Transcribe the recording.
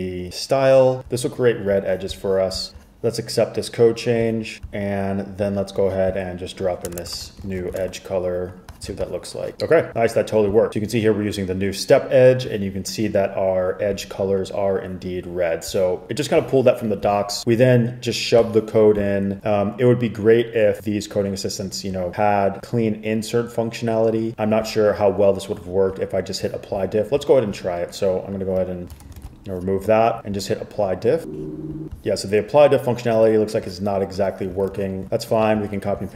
the style. This will create red edges for us. Let's accept this code change, and then let's go ahead and just drop in this new edge color. See what that looks like. Okay, nice, that totally works. You can see here we're using the new step edge, and you can see that our edge colors are indeed red. So it just kind of pulled that from the docs. We then just shoved the code in. It would be great if these coding assistants, had clean insert functionality. I'm not sure how well this would have worked if I just hit apply diff. Let's go ahead and try it. So I'm gonna go ahead and remove that and just hit apply diff. Yeah, so the apply diff functionality looks like it's not exactly working. That's fine, we can copy and paste